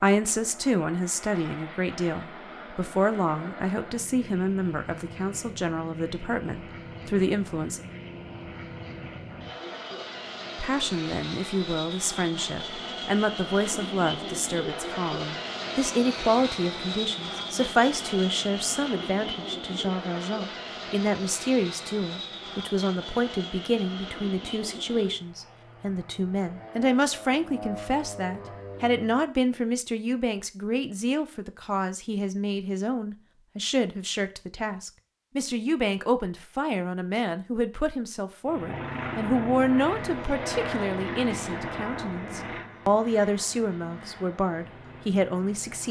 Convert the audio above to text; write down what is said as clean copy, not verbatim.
I insist, too, on his studying a great deal. Before long, I hope to see him a member of the Council General of the Department, through the influence. Passion, then, if you will, is friendship, and let the voice of love disturb its calm. This inequality of conditions sufficed to assure some advantage to Jean Valjean in that mysterious duel which was on the point of beginning between the two situations and the two men. And I must frankly confess that, had it not been for Mr. Ewbank's great zeal for the cause he has made his own, I should have shirked the task. Mr. Ewbank opened fire on a man who had put himself forward, and who wore not a particularly innocent countenance. All the other sewer mouths were barred. He had only succeeded